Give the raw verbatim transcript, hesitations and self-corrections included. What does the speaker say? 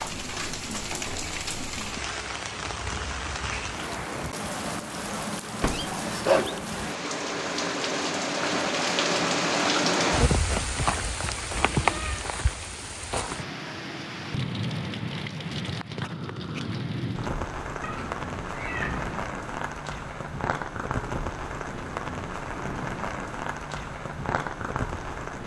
(no speech)